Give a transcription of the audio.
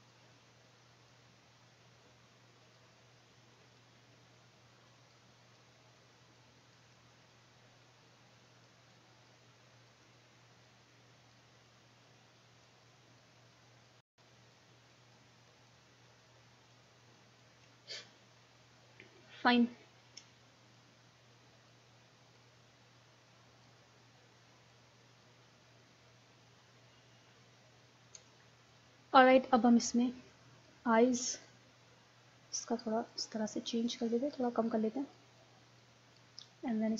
Fine. Alright, अब हम इसमें आइज इसका थोड़ा इस तरह से चेंज कर देते हैं, थोड़ा कम कर लेते हैं, एंड देन